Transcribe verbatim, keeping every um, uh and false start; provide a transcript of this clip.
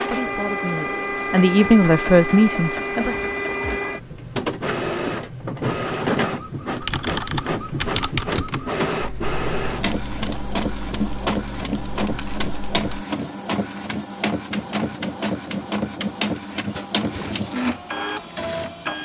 forty minutes, and the evening of their first meeting.